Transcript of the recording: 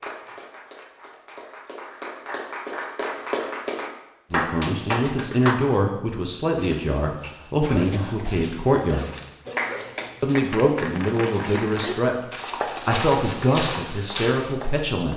Furnished and with its inner door, which was slightly ajar, opening into a paved courtyard. Suddenly broke in the middle of a vigorous threat. I felt a gust of hysterical petulance.